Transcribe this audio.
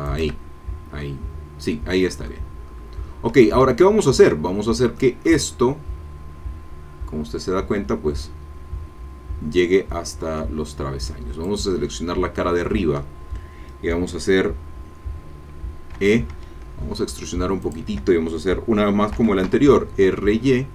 Ahí. Sí, ahí está bien. Ok, ahora ¿qué vamos a hacer? Vamos a hacer que esto, como usted se da cuenta, pues llegue hasta los travesaños. Vamos a seleccionar la cara de arriba y vamos a hacer vamos a extrusionar un poquitito y vamos a hacer una más como el anterior, RY.